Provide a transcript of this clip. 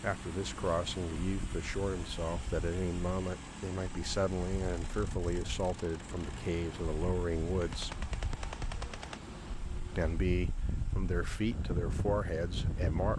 After this crossing, the youth assured himself that at any moment they might be suddenly and fearfully assaulted from the caves of the lowering woods, and be, from their feet to their foreheads, a